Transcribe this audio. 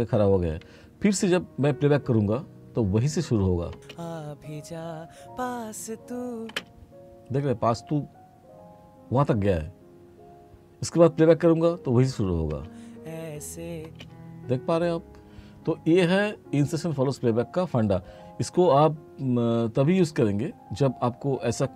खराब हो गया है। फिर से जब मैं प्लेबैक करूंगा तो वहीं से शुरू होगा। देख रहे पास तू वहां तक गया है, इसके बाद प्लेबैक करूंगा तो वहीं से शुरू होगा। देख पा रहे हैं आप? तो ये है इंसर्शन फॉलोज प्लेबैक का फंडा। इसको आप तभी यूज़ करेंगे जब आपको ऐसा